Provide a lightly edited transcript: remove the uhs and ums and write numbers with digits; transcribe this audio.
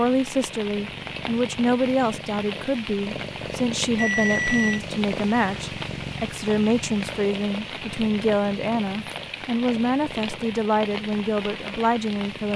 purely sisterly, and which nobody else doubted could be, since she had been at pains to make a match, Exeter matron's phrasing, between Gil and Anna, and was manifestly delighted when Gilbert obligingly